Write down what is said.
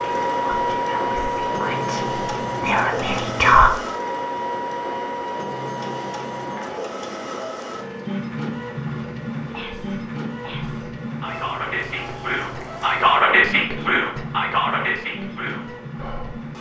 Okay, now we see what Mirror Mini taught. I got a nifty clue. I got a nifty clue. I got a nifty clue.